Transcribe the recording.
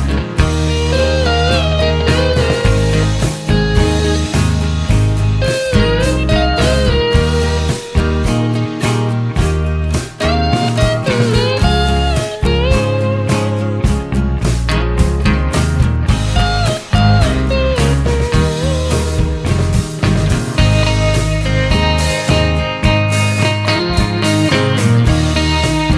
(no speech)